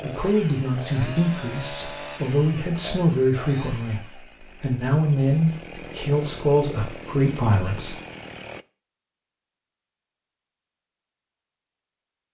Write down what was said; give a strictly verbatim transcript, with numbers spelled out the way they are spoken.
The cold did not seem to increase, although we had snow very frequently, and now and then hail squalls of great violence.